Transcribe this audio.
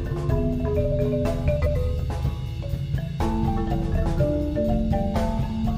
(no speech)